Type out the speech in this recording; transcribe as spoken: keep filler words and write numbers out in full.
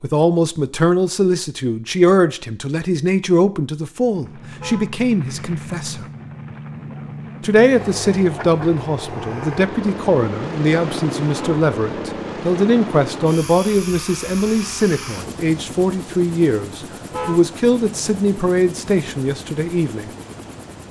With almost maternal solicitude, she urged him to let his nature open to the full. She became his confessor. Today at the City of Dublin Hospital, the Deputy Coroner, in the absence of Mister Leverett, held an inquest on the body of Missus Emily Sinicon, aged forty-three years, who was killed at Sydney Parade Station yesterday evening.